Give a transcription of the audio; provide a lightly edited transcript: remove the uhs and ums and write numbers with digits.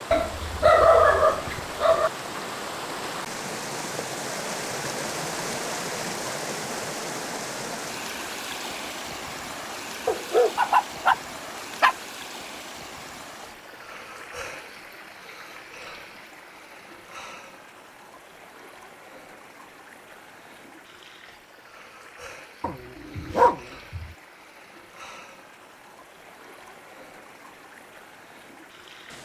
(no speech)